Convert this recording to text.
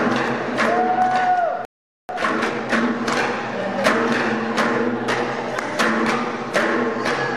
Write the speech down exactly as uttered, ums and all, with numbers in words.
(no speech)